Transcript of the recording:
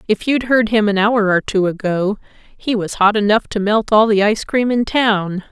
If you'd heard him an hour or two ago, he was hot enough to melt all the ice cream in town.